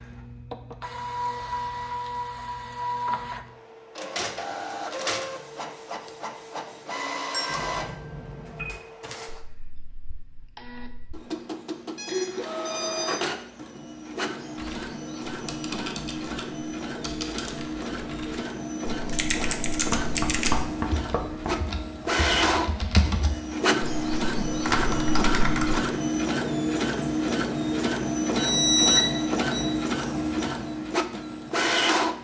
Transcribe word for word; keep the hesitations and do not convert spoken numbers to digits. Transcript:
(no speech)